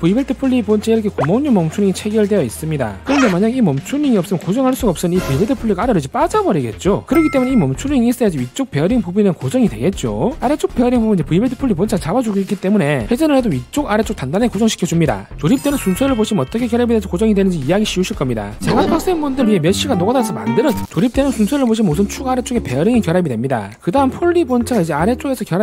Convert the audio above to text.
V벨트 본체에 이렇게 구멍용 멈추닝이 체결되어 있습니다. 그런데 만약 이 멈추닝이 없으면 고정할 수가 없으니 이 V벨트 풀리가 아래로 빠져버리겠죠. 그렇기 때문에 이 멈추닝이 있어야지 위쪽 베어링 부분은 고정이 되겠죠. 아래쪽 베어링 부분은 V벨트 풀리 본체가 잡아주고 있기 때문에 회전을 해도 위쪽 아래쪽 단단하게 고정시켜줍니다. 조립되는 순서를 보시면 어떻게 결합이 돼서 고정이 되는지 이해하기 쉬우실 겁니다. 제가 빡센 분들 위해 메쉬가 녹아나서 만드는 조립되는 순서를 보시면 우선 축 아래쪽에 베어링이 결합이 됩니다. 그 다음 폴리 본체가 이제 아래쪽에서 결합이